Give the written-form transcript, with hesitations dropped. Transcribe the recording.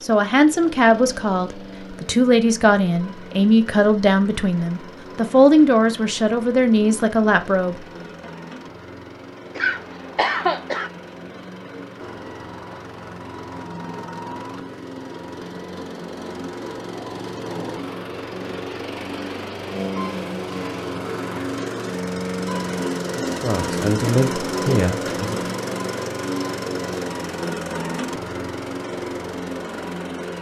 So a hansom cab was called. The two ladies got in. Amy cuddled down between them. The folding doors were shut over their knees like a lap robe. Right, so to live here.